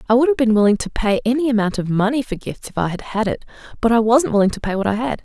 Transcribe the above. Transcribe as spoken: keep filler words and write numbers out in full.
I would have been willing to pay any amount of money for gifts if I had had it, but I wasn't willing to pay what I had.